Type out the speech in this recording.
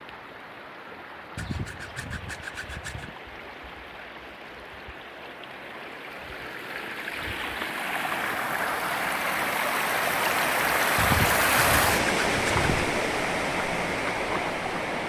(no speech)